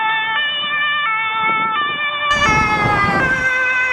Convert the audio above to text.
(no speech)